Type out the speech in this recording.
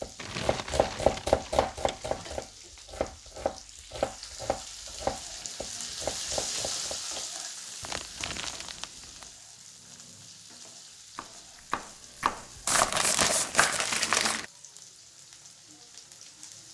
(no speech)